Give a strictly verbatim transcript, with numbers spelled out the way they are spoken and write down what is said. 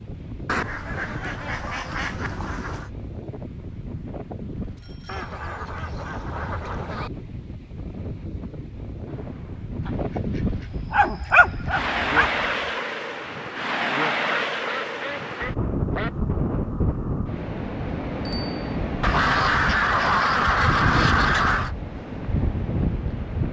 (no speech)